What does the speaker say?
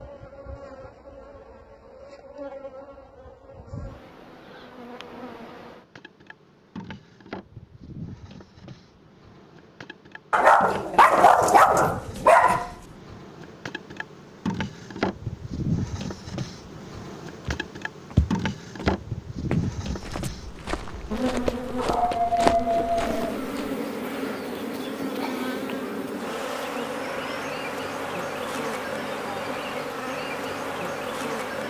(no speech)